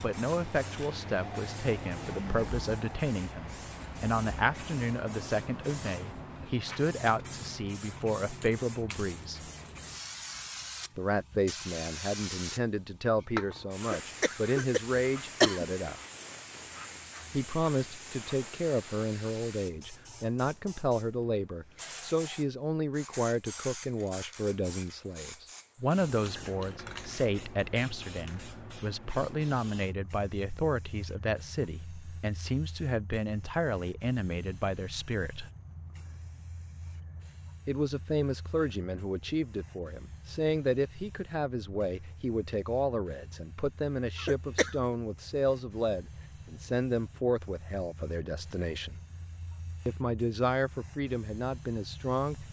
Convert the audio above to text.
but no effectual step was taken for the purpose of detaining him, and on the afternoon of the 2nd of May he stood out to sea before a favorable breeze. The rat-faced man hadn't intended to tell Peter so much, but in his rage he let it out. He promised to take care of her in her old age, and not compel her to labor, so she is only required to cook and wash for a dozen slaves. One of those boards, Sate at Amsterdam, was partly nominated by the authorities of that city, and seems to have been entirely animated by their spirit. It was a famous clergyman who achieved it for him, saying that if he could have his way, he would take all the Reds and put them in a ship of stone with sails of lead, and send them forth with hell for their destination. If my desire for freedom had not been as strong,